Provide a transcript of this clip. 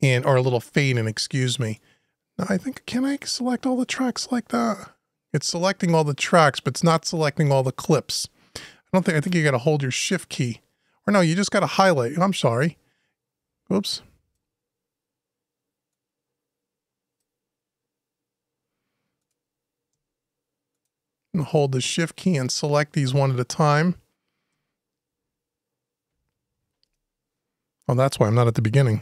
or a little fade in, excuse me. Now I think, can I select all the tracks like that? It's selecting all the tracks, but it's not selecting all the clips. I think you got to hold your shift key. Or no, you just got to highlight. I'm sorry. Oops. And hold the shift key and select these one at a time. Oh, that's why I'm not at the beginning.